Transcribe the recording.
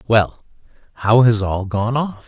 Well, how has all gone off?